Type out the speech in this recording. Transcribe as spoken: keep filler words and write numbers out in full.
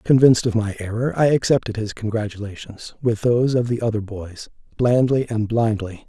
Convinced of my error, I accepted his congratulations, with those of the other boys, blandly and blindly,